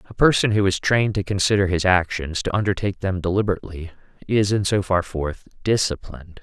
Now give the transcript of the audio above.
A person who is trained to consider his actions, to undertake them deliberately, is, in so far forth, disciplined.